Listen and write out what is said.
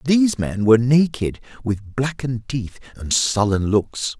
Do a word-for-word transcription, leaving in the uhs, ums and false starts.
These men were naked, with blackened teeth and sullen looks.